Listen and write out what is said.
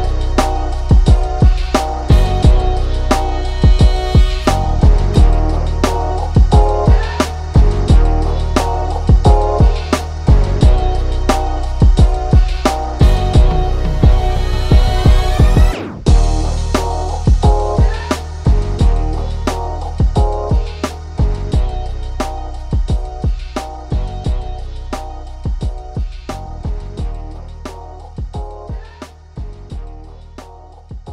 (no speech)